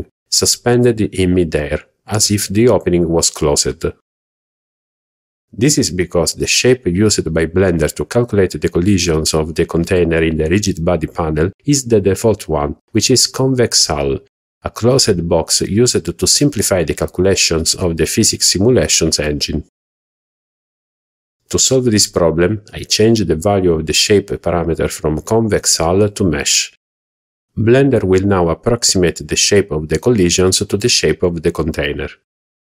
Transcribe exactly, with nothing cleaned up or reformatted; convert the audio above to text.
suspended in midair, as if the opening was closed. This is because the shape used by Blender to calculate the collisions of the container in the rigid body panel is the default one, which is convex hull, a closed box used to simplify the calculations of the physics simulations engine. To solve this problem, I changed the value of the shape parameter from convex hull to mesh. Blender will now approximate the shape of the collisions to the shape of the container.